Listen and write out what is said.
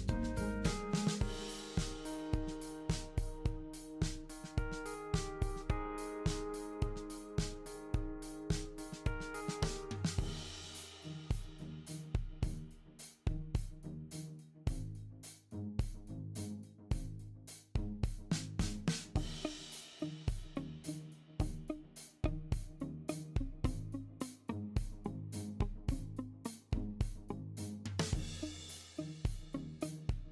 (no speech)